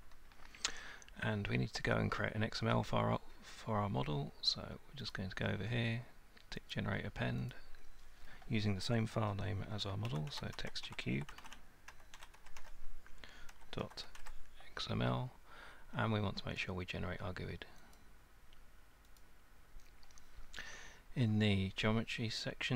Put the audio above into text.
And we need to go and create an XML file for our model, so we're just going to go over here, tick generate append, using the same file name as our model, so texturecube.xml, and we want to make sure we generate our GUID. In the geometry section,